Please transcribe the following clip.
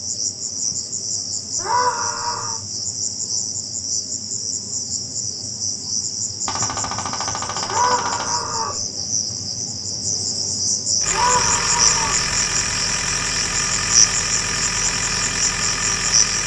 (no speech)